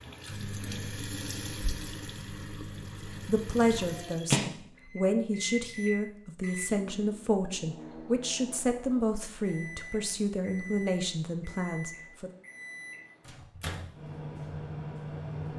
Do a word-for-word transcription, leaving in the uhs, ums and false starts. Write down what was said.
The pleasure of Thursday, when he should hear of the ascension of fortune, which should set them both free to pursue their inclinations and plans for